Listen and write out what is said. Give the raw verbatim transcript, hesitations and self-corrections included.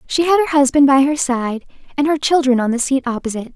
She had her husband by her side and her children on the seat opposite.